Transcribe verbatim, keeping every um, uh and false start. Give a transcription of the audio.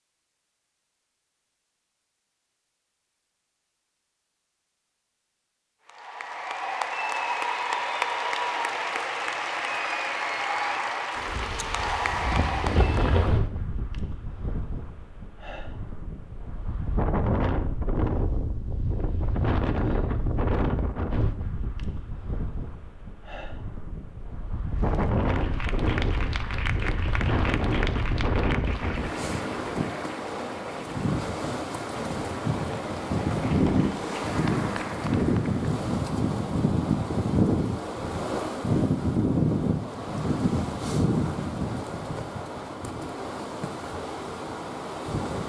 (no speech)